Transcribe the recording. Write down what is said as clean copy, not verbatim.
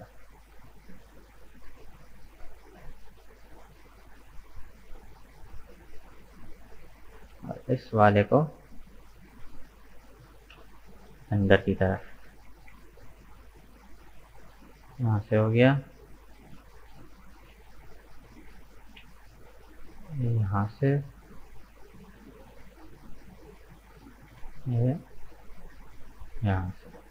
और इस वाले को अंदर की तरफ, यहाँ से हो गया, यहाँ से ये यहाँ से।